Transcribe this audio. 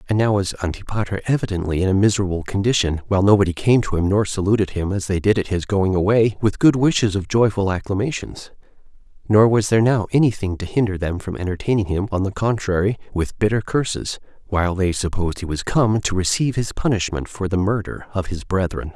And now was Antipater evidently in a miserable condition, while nobody came to him nor saluted him, as they did at his going away, with good wishes of joyful acclamations. Nor was there now anything to hinder them from entertaining him, on the contrary, with bitter curses, while they supposed he was come to receive his punishment for the murder of his brethren.